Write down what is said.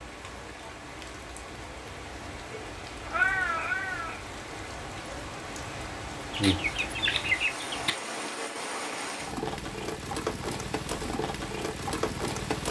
(no speech)